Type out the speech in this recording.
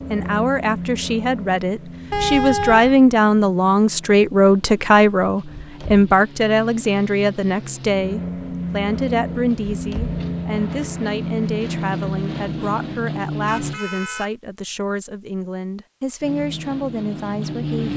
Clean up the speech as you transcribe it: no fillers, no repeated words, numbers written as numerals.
An hour after she had read it, she was driving down the long straight road to Cairo, embarked at Alexandria the next day, landed at Brindisi, and this night and day travelling had brought her at last within sight of the shores of England. His fingers trembled and his eyes were hazy.